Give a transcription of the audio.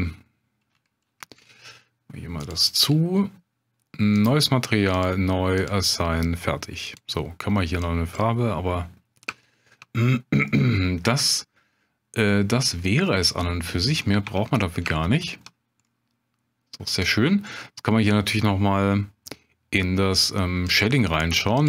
Hier mal das zu. Neues Material, neu, assign, fertig. So, kann man hier noch eine Farbe, aber das wäre es an und für sich. Mehr braucht man dafür gar nicht. Das ist auch sehr schön. Jetzt kann man hier natürlich nochmal in das Shading reinschauen.